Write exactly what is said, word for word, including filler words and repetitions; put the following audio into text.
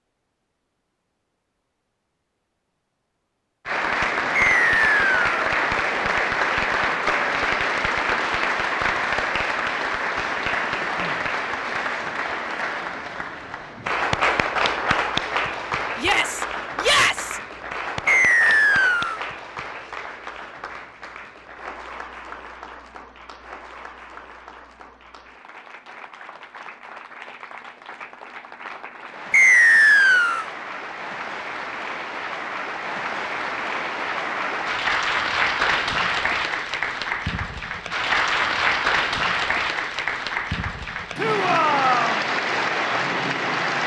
Yes! Yes! Two